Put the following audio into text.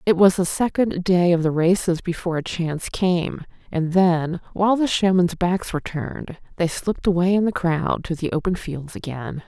It was the second day of the races before a chance came, and then, while the showmen's backs were turned, they slipped away in the crowd to the open fields again.